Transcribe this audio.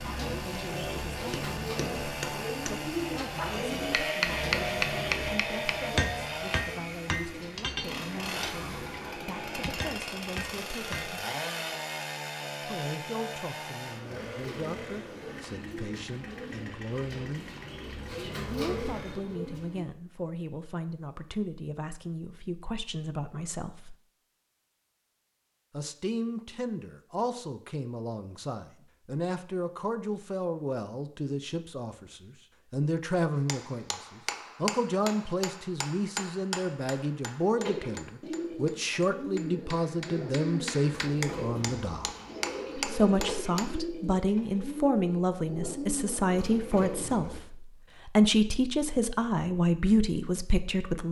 Oh, don't talk to me like that, Doctor, said the patient imploringly. You will probably meet him again, for he will find an opportunity of asking you a few questions about myself. A steam tender also came alongside, and after a cordial farewell to the ship's officers and their traveling acquaintances, Uncle John placed his nieces and their baggage aboard the tender, which shortly deposited them safely upon the dock. So much soft, budding, informing loveliness is society for itself, and she teaches his eye why beauty was pictured with